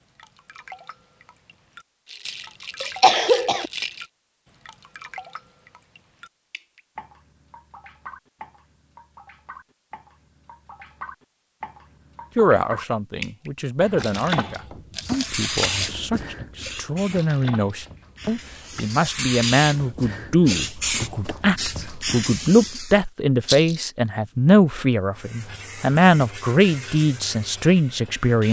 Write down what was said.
Jura or something, which is better than arnica. Some people have such an extraordinary notion. He must be a man who could do, who could act, who could look death in the face and have no fear of him. A man of great deeds and strange experiences.